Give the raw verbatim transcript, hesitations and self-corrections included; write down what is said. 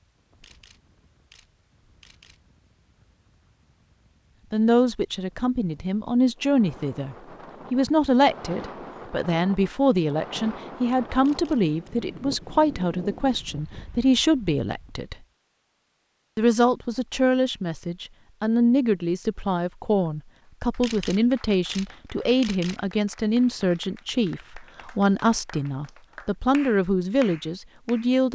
than those which had accompanied him on his journey thither. He was not elected, but then, before the election, he had come to believe that it was quite out of the question that he should be elected. The result was a churlish message and a niggardly supply of corn, coupled with an invitation to aid him against an insurgent chief, one Astina, the plunder of whose villages would yield